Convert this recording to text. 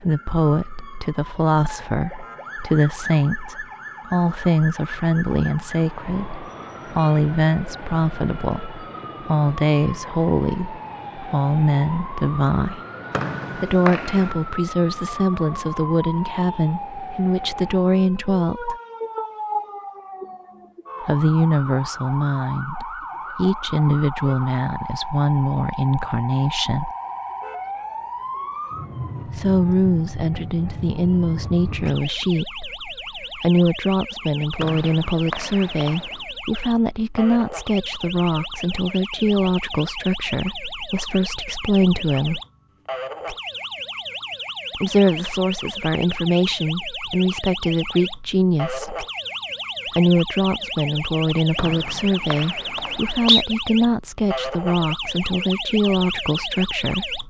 the poet to the philosopher to the saint, all things are friendly and sacred, all events profitable, all days holy, all men divine. The Doric temple preserves the semblance of the wooden cabin in which the Dorian dwelt, of the universal mind. Each individual man is one more incarnation. So Ruse entered into the inmost nature of a sheep. I knew a draughtsman employed in a public survey who found that he could not sketch the rocks until their geological structure was first explained to him. Observe the sources of our information in respect to the Greek genius. I knew a draughtsman employed in a public survey who found that he could not sketch the rocks until their geological structure